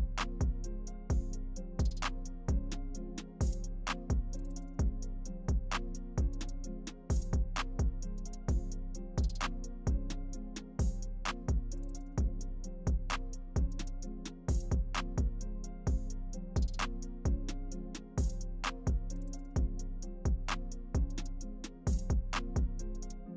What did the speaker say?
(no speech)